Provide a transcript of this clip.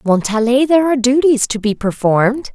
Won't I lay there are duties to be performed?